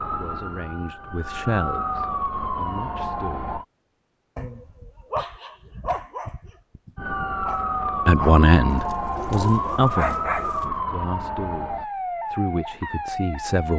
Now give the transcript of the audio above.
was arranged with shelves, on which stood... At one end was an oven with glass doors, through which he could see several